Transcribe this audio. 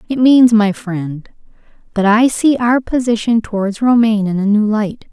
It means, my friend, that I see our position towards Romain in a new light.